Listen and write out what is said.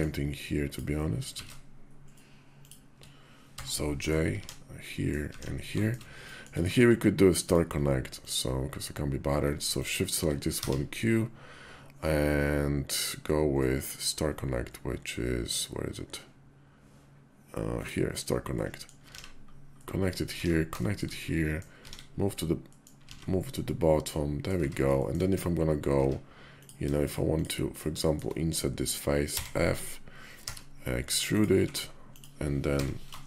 Same thing here, to be honest. So J here and here. And here we could do a star connect, so because I can't be bothered. So shift select this one, Q, and go with star connect, which is, where is it? Here, star connect. Connect it here, move to the bottom. There we go. And then if I'm gonna go, you know, if I want to, for example, insert this face, F, extrude it, and then